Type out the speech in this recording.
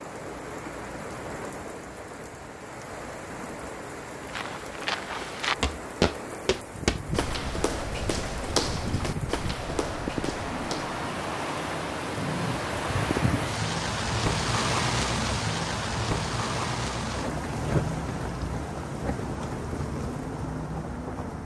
(no speech)